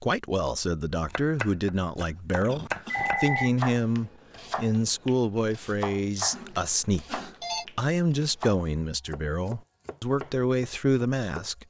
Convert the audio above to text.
"Quite well," said the doctor, who did not like Beryl, thinking him, in schoolboy phrase, a sneak. "I am just going, Mr. Beryl." Worked their way through the mask.